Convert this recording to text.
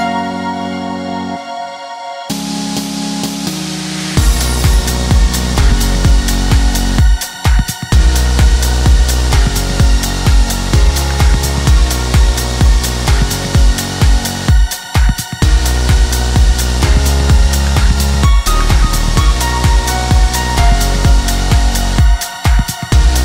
(no speech)